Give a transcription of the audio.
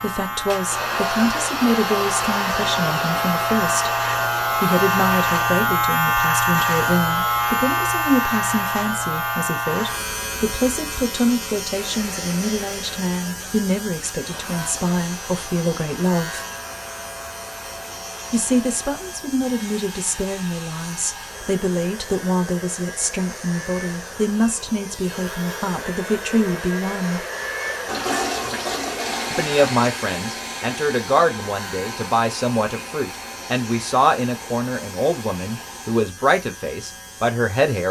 The fact was, the Countess had made a very strong impression on him from the first. He had admired her greatly during the past winter at Rome, but then it was only a passing fancy, as he thought, the pleasant platonic flirtations of a middle-aged man who never expected to inspire or feel a great love. You see, the Spartans would not admit of despair in their lives. They believed that while there was yet strength in the body, there must needs be hope in the heart that the victory would be won. Company of my friends entered a garden one day to buy somewhat of fruit, and we saw in a corner an old woman who was bright of face, but her head hair